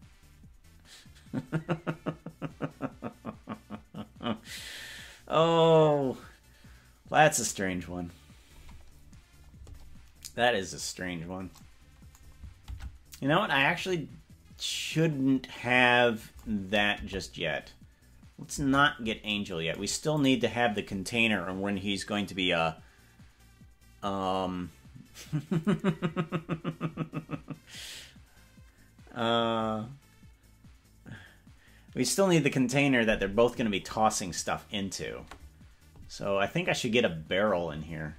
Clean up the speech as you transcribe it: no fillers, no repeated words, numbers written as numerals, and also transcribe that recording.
Oh, that's a strange one. That is a strange one. You know what? I actually shouldn't have that just yet. Let's not get Angel yet. We still need to have the container and when he's going to be we still need the container that they're both going to be tossing stuff into. So I think I should get a barrel in here.